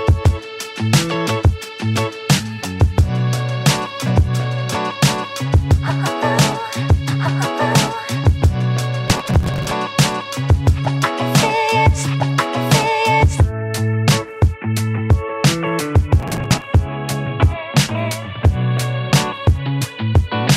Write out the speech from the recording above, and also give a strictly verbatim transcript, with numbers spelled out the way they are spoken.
(no speech)